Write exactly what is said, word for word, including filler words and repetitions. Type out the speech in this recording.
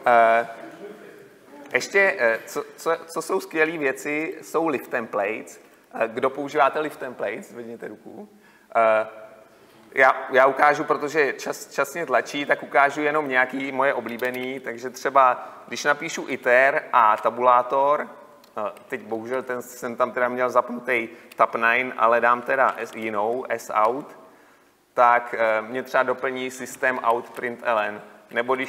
Ještě, co, co, co jsou skvělé věci, jsou lift templates. Kdo používáte lift templates? Zvedněte ruku. Já, já ukážu, protože čas, čas mě tlačí, tak ukážu jenom nějaký moje oblíbený. Takže třeba, když napíšu iter a tabulátor, teď bohužel ten jsem tam teda měl zapnutý tab devět, ale dám teda jinou, s out, tak mě třeba doplní systém out println. Nebo když